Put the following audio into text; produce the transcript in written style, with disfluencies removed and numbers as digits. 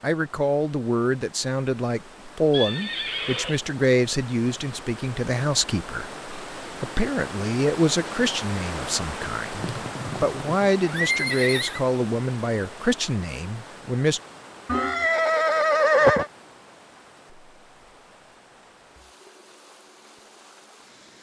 I recalled the word that sounded like Polen, which Mr. Graves had used in speaking to the housekeeper. Apparently, it was a Christian name of some kind. But why did Mr. Graves call the woman by her Christian name when Mr.